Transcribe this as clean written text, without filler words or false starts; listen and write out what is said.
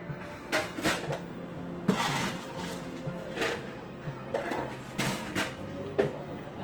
(no speech)